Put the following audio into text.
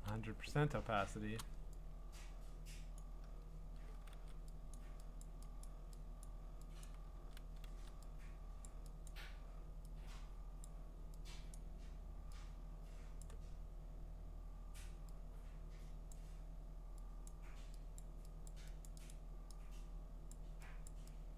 100% opacity.